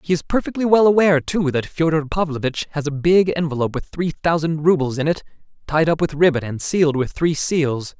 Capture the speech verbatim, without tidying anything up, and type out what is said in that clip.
He is perfectly well aware, too, that Fyodor Pavlovitch has a big envelope with three thousand rubles in it, tied up with ribbon and sealed with three seals.